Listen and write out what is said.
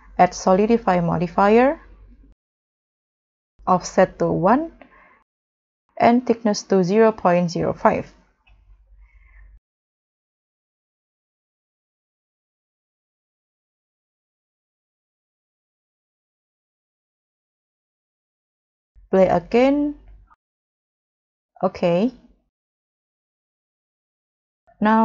add solidify modifier, offset to 1, and thickness to 0.05. Play again. Okay. Now